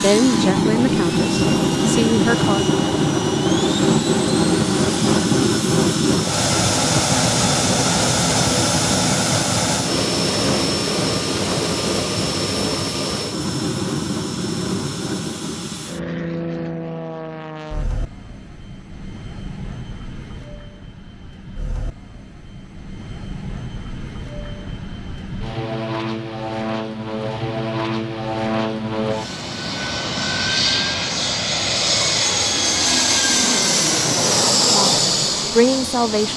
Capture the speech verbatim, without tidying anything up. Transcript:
Then Jeffrey and the Countess, seeing her car. Bringing salvation.